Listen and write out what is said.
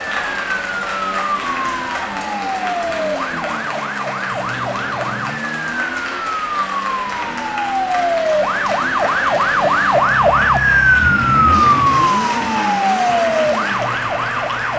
(no speech)